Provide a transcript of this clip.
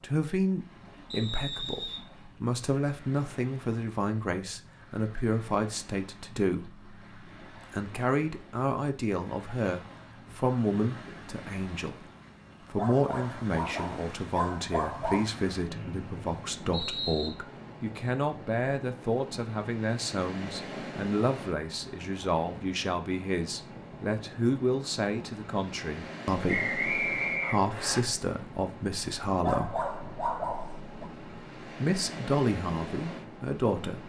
To have been impeccable must have left nothing for the divine grace and a purified state to do, and carried our ideal of her from woman to angel. For more information or to volunteer, please visit LibriVox.org. You cannot bear the thoughts of having their souls, and Lovelace is resolved you shall be his. Let who will say to the contrary. Harvey, half-sister of Mrs. Harlowe. Miss Dolly Harvey, her daughter,